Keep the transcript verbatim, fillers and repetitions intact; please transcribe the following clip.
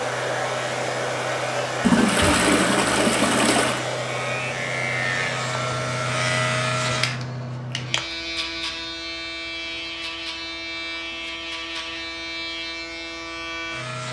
(no speech)